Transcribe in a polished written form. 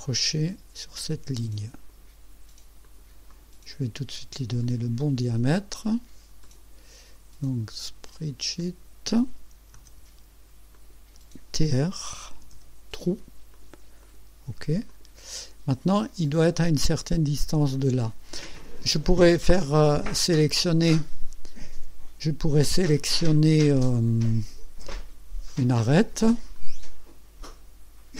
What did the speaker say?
accrocher sur cette ligne. Je vais tout de suite lui donner le bon diamètre. Donc spreadsheet tr trou. Ok. Maintenant, il doit être à une certaine distance de là. Je pourrais faire sélectionner. Je pourrais sélectionner une arête.